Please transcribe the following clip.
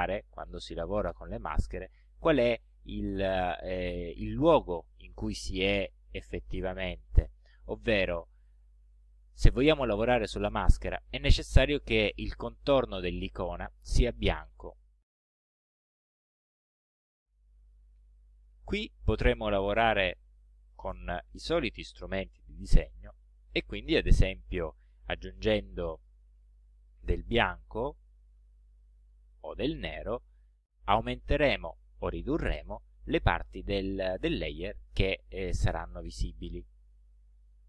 quando si lavora con le maschere, qual è il luogo in cui si è effettivamente, ovvero se vogliamo lavorare sulla maschera è necessario che il contorno dell'icona sia bianco. Qui potremo lavorare con i soliti strumenti di disegno e quindi ad esempio aggiungendo del bianco o del nero aumenteremo o ridurremo le parti del layer che saranno visibili.